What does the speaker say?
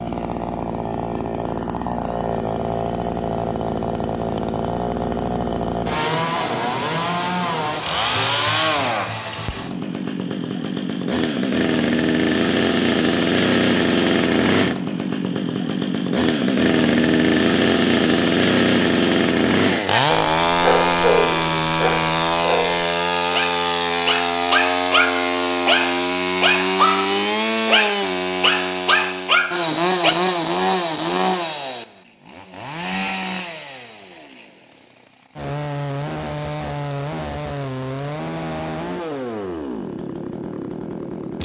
(no speech)